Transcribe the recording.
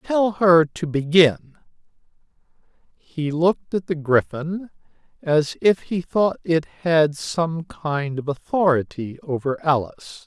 Tell her to begin." He looked at the griffin as if he thought it had some kind of authority over Alice.